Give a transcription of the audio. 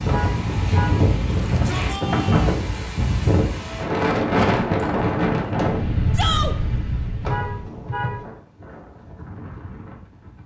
No!